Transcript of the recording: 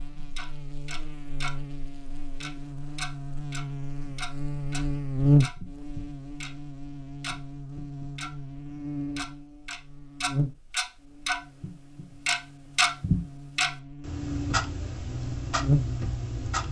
(no speech)